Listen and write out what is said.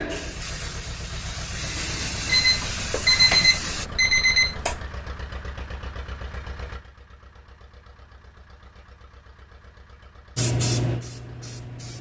(no speech)